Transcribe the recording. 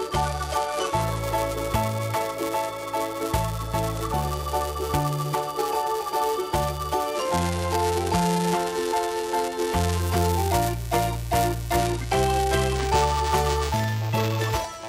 (no speech)